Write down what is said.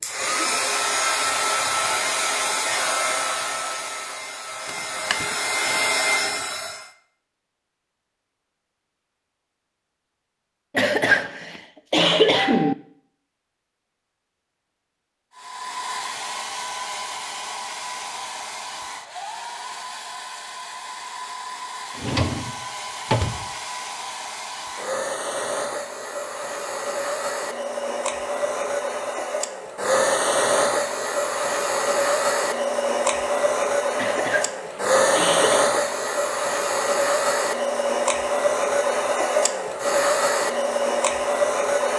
(no speech)